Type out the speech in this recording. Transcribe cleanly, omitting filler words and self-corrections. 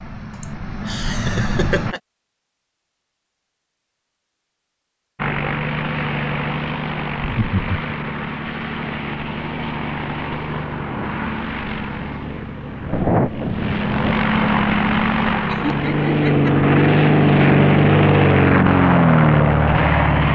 (no speech)